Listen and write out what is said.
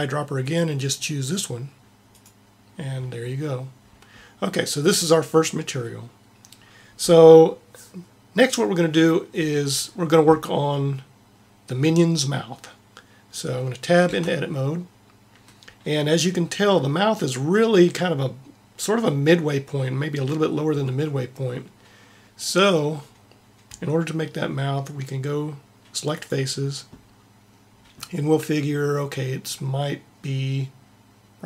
eyedropper again and just choose this one. And there you go. Okay, so this is our first material. So next what we're going to do is we're going to work on the minion's mouth. So I'm going to tab into edit mode. And as you can tell, the mouth is really kind of a sort of a midway point, maybe a little bit lower than the midway point. So in order to make that mouth, we can go select faces, and we'll figure, okay, it might be